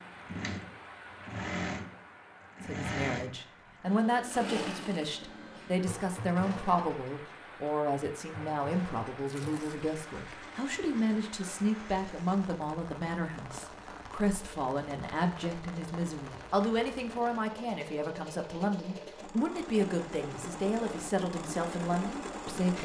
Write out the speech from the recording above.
to this marriage. And when that subject was finished, they discussed their own probable, or as it seemed now improbable, removal to guestwork. How should he manage to sneak back among them all at the manor house, crestfallen and abject in his misery? I'll do anything for him I can if he ever comes up to London. Wouldn't it be a good thing, Mrs. Dale, if he settled himself in London? Say